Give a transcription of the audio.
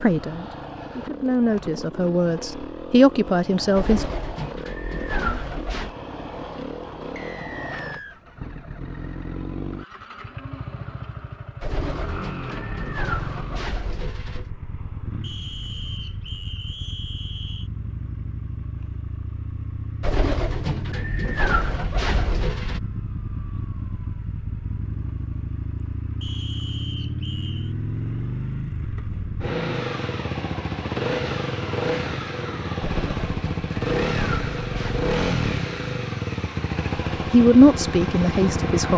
Pray don't. He took no notice of her words. He occupied himself in... He would not speak in the haste of his heart.